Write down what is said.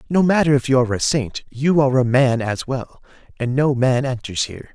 No matter if you are a saint, you are a man as well, and no man enters here.